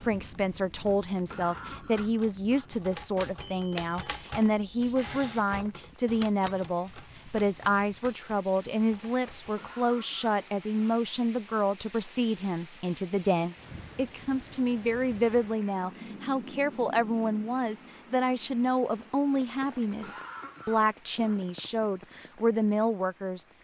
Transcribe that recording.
Frank Spencer told himself that he was used to this sort of thing now, and that he was resigned to the inevitable. But his eyes were troubled, and his lips were closed shut as he motioned the girl to precede him into the den. It comes to me very vividly now how careful everyone was that I should know of only happiness. Black chimneys showed where the mill workers